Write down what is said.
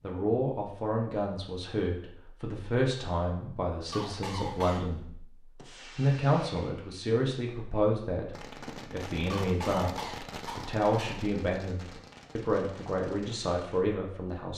The roar of foreign guns was heard for the first time by the citizens of London. In the council it was seriously proposed that, if the enemy advanced, the tower should be abandoned, separate the great regicide forever from the house